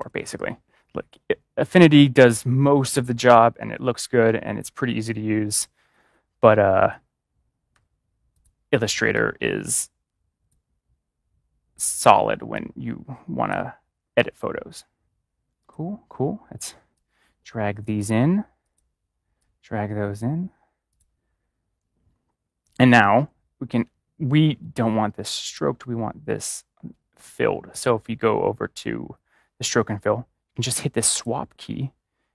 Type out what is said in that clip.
basically. Like Affinity does most of the job, and it looks good, and it's pretty easy to use. But Illustrator is solid when you want to edit photos. Cool, cool. Let's drag these in, drag those in. And now we don't want this stroked, we want this filled. So if you go over to the stroke and fill, you can just hit this swap key